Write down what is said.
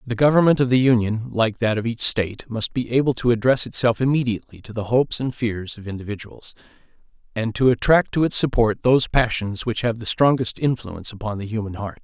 The government of the Union, like that of each state, must be able to address itself immediately to the hopes and fears of individuals, and to attract to its support those passions which have the strongest influence upon the human heart.